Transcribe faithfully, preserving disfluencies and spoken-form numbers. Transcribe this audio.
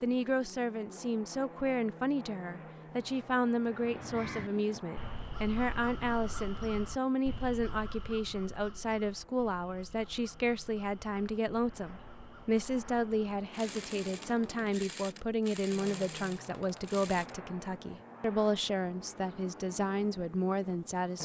The Negro servants seemed so queer and funny to her that she found them a great source of amusement, and her Aunt Allison planned so many pleasant occupations outside of school hours that she scarcely had time to get lonesome. Missus Dudley had hesitated some time before putting it in one of the trunks that was to go back to Kentucky. Comfortable assurance that his designs would more than satisfy